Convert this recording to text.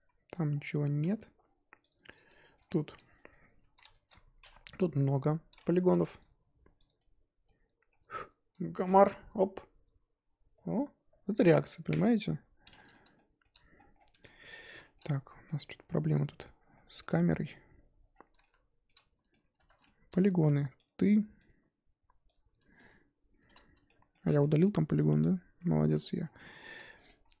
Там ничего нет. Тут много полигонов. Комар. Оп. О, это реакция, понимаете? Так, у нас что-то проблема тут с камерой. Полигоны. Ты. А я удалил там полигон, да? Молодец я.